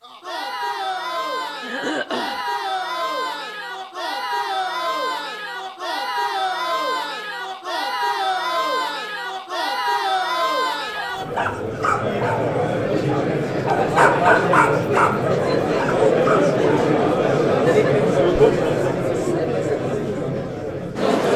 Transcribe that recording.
(no speech)